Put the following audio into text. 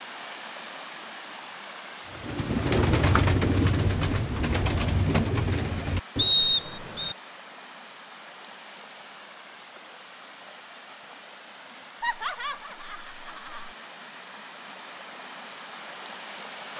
(no speech)